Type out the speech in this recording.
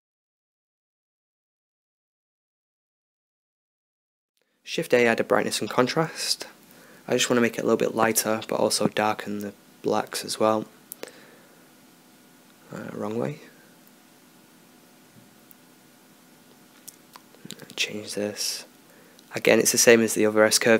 Shift A, add a brightness and contrast. I just want to make it a little bit lighter, but also darken the blacks as well. Wrong way. Change this. Again, it's the same as the other S-curve.